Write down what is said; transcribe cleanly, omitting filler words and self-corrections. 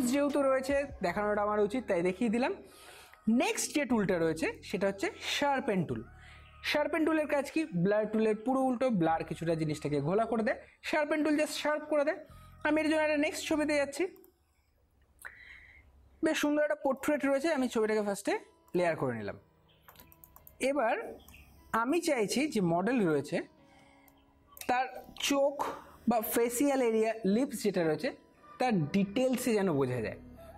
যেহেতু রয়েছে দেখানোটা আমার উচিত, তাই দেখিয়ে দিলাম। নেক্সট যে টুলটা রয়েছে সেটা হচ্ছে শার্পেন টুল। শার্পেন টুলের কাজ কি? ব্লার টুলের পুরো উল্টো, ব্লার কিছুটা জিনিসটাকে ঘোলা করে দেয়, শার্পেন টুল জাস্ট শার্প করে দেয়। আমি এর জন্য একটা নেক্সট ছবিতে যাচ্ছি। বেশ সুন্দর একটা পোর্ট্রেট রয়েছে, আমি ছবিটাকে ফার্স্টে লেয়ার করে নিলাম। এবার আমি চাইছি যে মডেল রয়েছে তার চোখ বা ফেসিয়াল এরিয়া, লিপস যেটা রয়েছে তার ডিটেলসে যেন বোঝা যায়।